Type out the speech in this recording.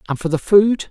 And for the food,